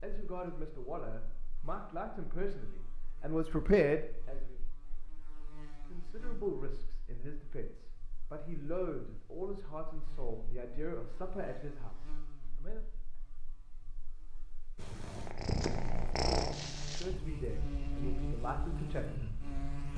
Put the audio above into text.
As regarded Mr. Waller, Mike liked him personally and was prepared as considerable risks in his defense, but he loathed with all his heart and soul the idea of supper at his house. Sure to be there, and will be delighted to chat with him.